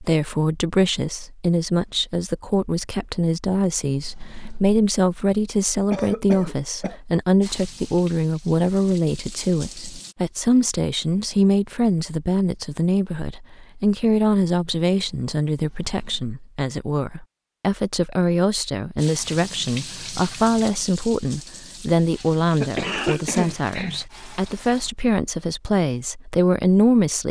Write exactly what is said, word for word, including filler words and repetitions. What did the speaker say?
Therefore Dubricius, inasmuch as the court was kept in his diocese, made himself ready to celebrate the office, and undertook the ordering of whatever related to it. At some stations he made friends of the bandits of the neighbourhood, and carried on his observations under their protection, as it were. Efforts of Ariosto in this direction are far less important than the Orlando or the Satires. At the first appearance of his plays, they were enormously